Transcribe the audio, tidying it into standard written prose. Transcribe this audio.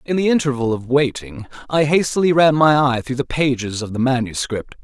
In the interval of waiting, I hastily ran my eye through the pages of the manuscript.